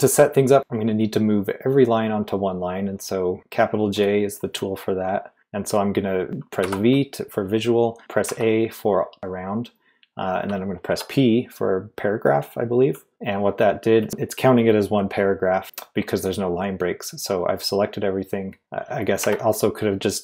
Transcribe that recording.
To set things up, I'm going to need to move every line onto one line, and so capital J is the tool for that. And so I'm going to press V for visual, press A for around, and then I'm going to press P for paragraph, I believe. And what that did, it's counting it as one paragraph because there's no line breaks. So I've selected everything. I guess I also could have just